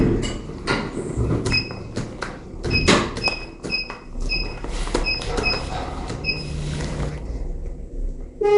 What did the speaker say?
(no speech)